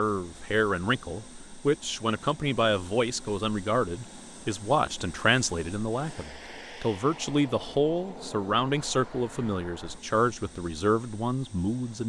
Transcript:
curve, hair, and wrinkle, which, when accompanied by a voice goes unregarded, is watched and translated in the lack of it, till virtually the whole surrounding circle of familiars is charged with the reserved one's moods and